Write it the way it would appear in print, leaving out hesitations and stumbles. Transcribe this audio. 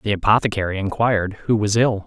The apothecary inquired who was ill.